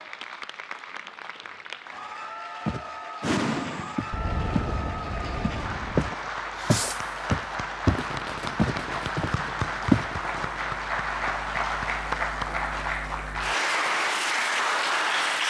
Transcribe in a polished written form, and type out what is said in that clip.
(no speech)